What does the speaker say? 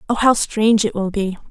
Oh, how strange it will be.